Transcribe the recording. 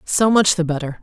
So much the better.